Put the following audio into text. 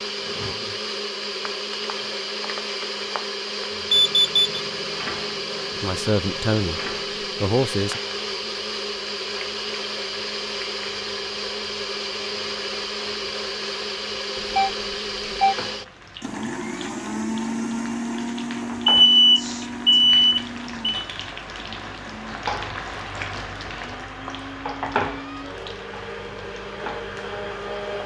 My servant Tony. The horses.